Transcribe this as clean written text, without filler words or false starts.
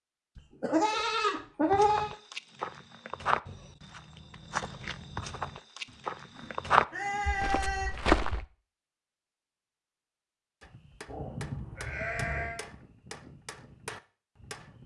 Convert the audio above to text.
(no speech)